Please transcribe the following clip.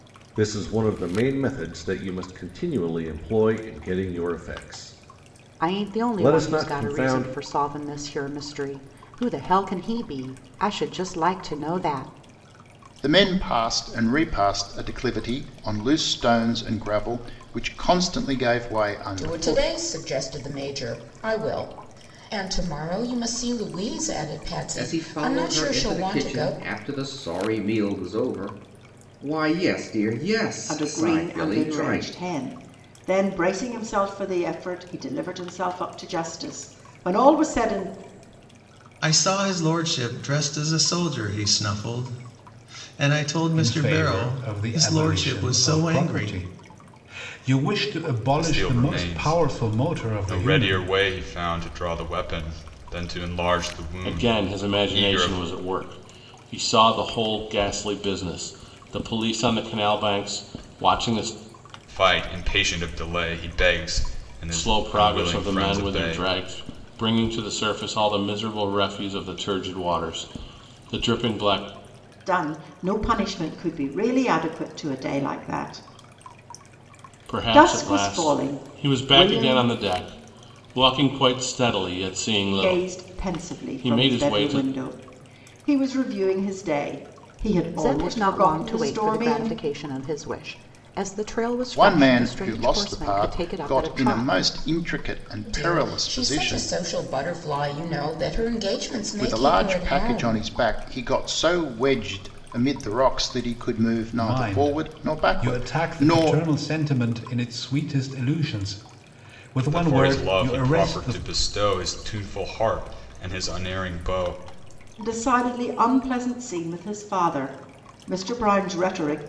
This is one of the main methods that you must continually employ in getting your effects. I ain't the only one who's got a reason for solving this here mystery. Who the hell can he be? I should just like to know that. The men passed and repassed a declivity on loose stones and gravel, which constantly gave way underfoot. Today, suggested the Major. I will. And tomorrow you must see Louise, added Patsy. As he followed her into the kitchen after the sorry meal was over. Why, yes, dear, yes, sighed Billy, trying. Then, bracing himself for the effort, he delivered himself up to justice. When all was said and... I saw his lordship dressed as a soldier, he snuffled. And I told Mr. Barrow his lordship was so angry. You wish to abolish the most powerful motor of the human. A readier way he found to draw the weapon than to enlarge the wound. Again, his imagination was at work. He saw the whole ghastly business. The police on the canal banks, watching this fight, impatient of delay, he begs, and the slow progress of the men with their drags, bringing to the surface all the miserable refuse of the turgid waters. The dripping black... Done. No punishment could be really adequate to a day like that. Perhaps dusk at last, was falling. He was back again on the deck, walking quite steadily, yet seeing little. Gazed pensively from his bedroom window. He was reviewing his day. He had almost not long to wait for the gratification of his wish. As the trail was one man who lost the path got in a most intricate and perilous position. She's such a social butterfly, you know, that her engagements may keep her at home. With a large package on his back, he got so wedged amid the rocks that he could move neither forward nor backward. You attack the paternal sentiment in its sweetest illusions. With one word, you arrest to bestow his tuneful harp and his unerring bow. A decidedly unpleasant scene with his father. Mr. Brown's rhetoric